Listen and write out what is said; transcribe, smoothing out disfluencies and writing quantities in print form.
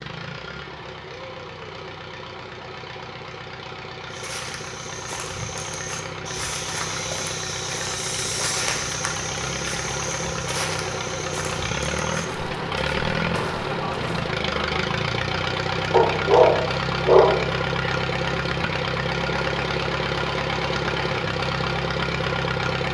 (no speech)